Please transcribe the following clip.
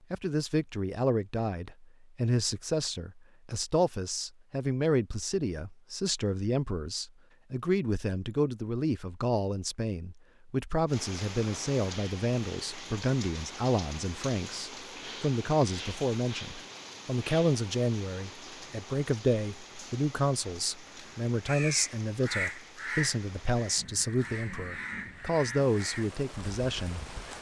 After this victory Alaric died, and his successor, Astolphus, having married Placidia, sister of the emperors, agreed with them to go to the relief of Gaul and Spain, which provinces had been assailed by the Vandals, Burgundians, Alans, and Franks, from the causes before mentioned. On the calends of January, at break of day, the new consuls, Mamertinus and Navita, hastened to the palace to salute the emperor, caused those who had taken possession